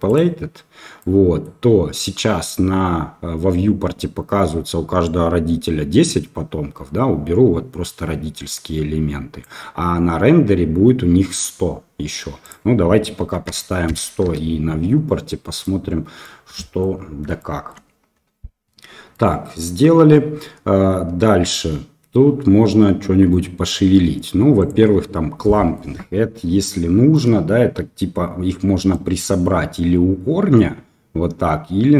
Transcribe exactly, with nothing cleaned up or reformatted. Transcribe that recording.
related, вот, то сейчас на, во вьюпорте показываются у каждого родителя десять потомков, да, уберу вот просто родительские элементы, а на рендере будет у них сто еще. Ну, давайте пока поставим сто и на вьюпорте посмотрим, что да как. Так, сделали. Дальше. Тут можно что-нибудь пошевелить. Ну, во-первых, там клампинг. Это если нужно, да, это типа их можно присобрать или у корня, вот так, или